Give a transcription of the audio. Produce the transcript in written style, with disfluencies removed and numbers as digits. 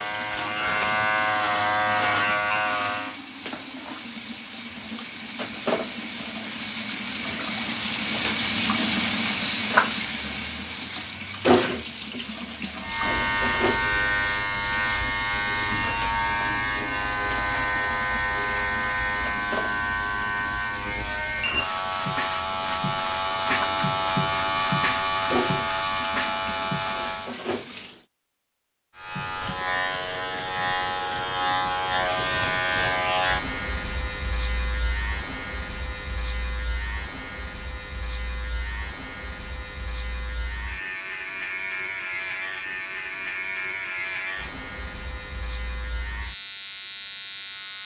(no speech)